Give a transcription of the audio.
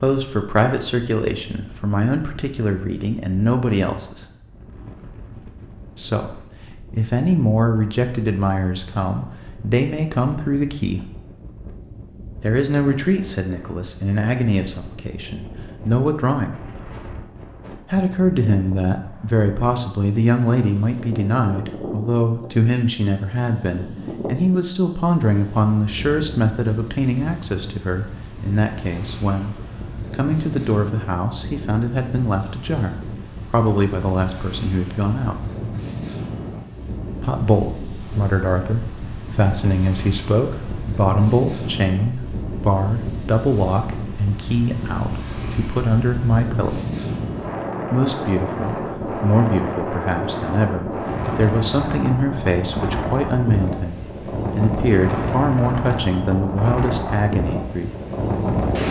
Posed for private circulation, for my own particular reading and nobody else's. So, if any more rejected admirers come, they may come through the key. There is no retreat, said Nicholas, in an agony of supplication. No withdrawing. Had occurred to him that, very possibly, the young lady might be denied, although to him she never had been, and he was still pondering upon the surest method of obtaining access to her, in that case, when, coming to the door of the house, he found it had been left ajar, probably by the last person who had gone out. "Top bolt," muttered Arthur, fastening as he spoke, bottom bolt, chain, bar, double lock, and key out, to put under my pillow. Most beautiful, more beautiful perhaps than ever, there was something in her face which quite unmanned him, and appeared far more touching than the wildest agony grief.